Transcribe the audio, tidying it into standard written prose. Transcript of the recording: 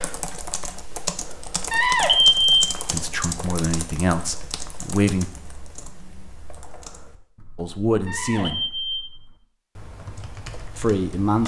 It's trunk more than anything else. Waving wood and ceiling. Free in man